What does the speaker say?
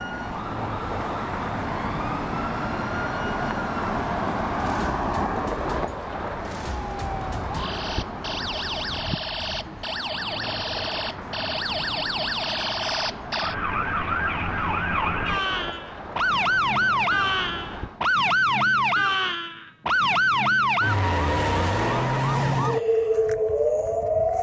(no speech)